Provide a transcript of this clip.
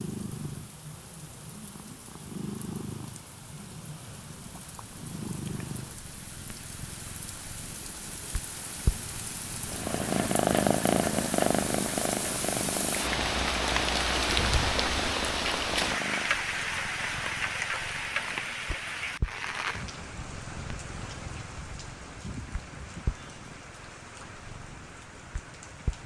(no speech)